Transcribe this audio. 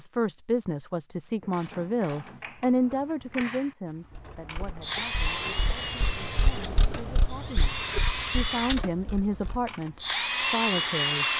His first business was to seek Montraville, and endeavour to convince him that what had happened was happiness. He found him in his apartment, solitary,